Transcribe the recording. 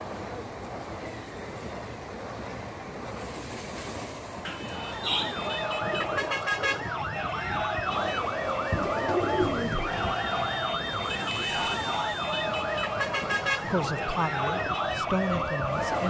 Of pottery, stone implements,